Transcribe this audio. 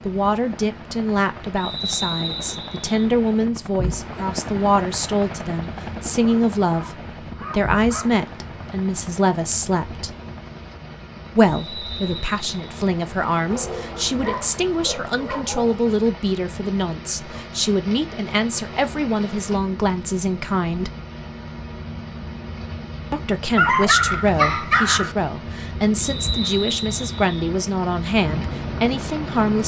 The water dipped and lapped about the sides. The tender woman's voice across the water stole to them, singing of love. Their eyes met, and Mrs. Levice slept. Well, with a passionate fling of her arms, she would extinguish her uncontrollable little beater for the nonce. She would meet and answer every one of his long glances in kind. Dr. Kemp wished to row, he should row, and since the Jewish Mrs. Grundy was not on hand, anything harmless